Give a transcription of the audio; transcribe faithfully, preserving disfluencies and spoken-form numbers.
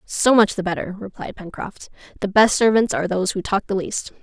"So much the better," replied Pencroft. "The best servants are those who talk the least.